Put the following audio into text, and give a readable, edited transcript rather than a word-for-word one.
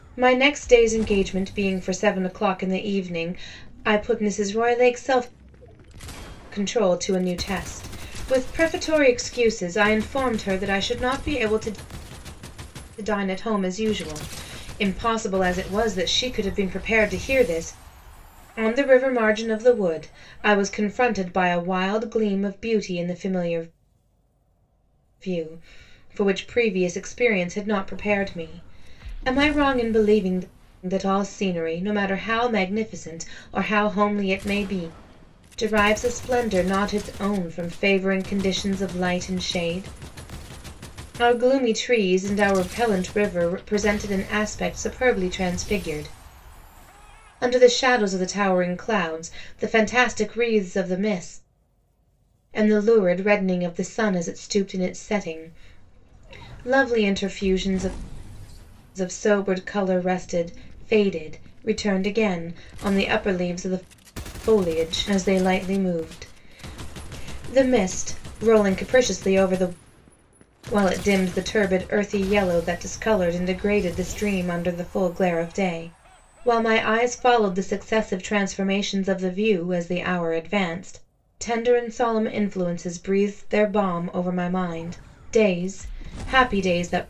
My next day's engagement being for 7 o'clock in the evening, I put Mrs. Roylake's self-control to a new test. With prefatory excuses, I informed her that I should not be able to dine at home as usual. Impossible as it was that she could have been prepared to hear this. On the river margin of the wood, I was confronted by a wild gleam of beauty in the familiar view, for which previous experience had not prepared me. Am I wrong in believing that all scenery, no matter how magnificent or how homely it may be, derives a splendor not its own from favoring conditions of light and shade? Our gloomy trees and our repellent river presented an aspect superbly transfigured. Under the shadows of the towering clouds, the fantastic wreaths of the mist, and the lurid reddening of the sun as it stooped in its setting, lovely interfusions of sobered color rested, faded, returned again, on the upper leaves of the foliage as they lightly moved. The mist, rolling capriciously over while it dimmed the turbid, earthy yellow that discolored and degraded the stream under the full glare of day. While my eyes followed the successive transformations of the view as the hour advanced, tender and solemn influences breathed their balm over my mind. Days, happy days that